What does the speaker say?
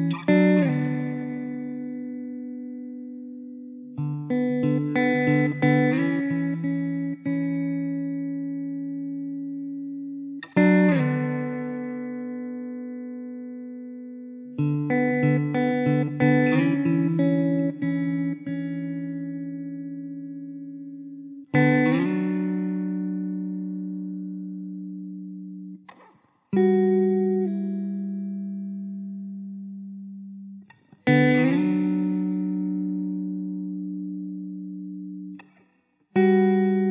(no speech)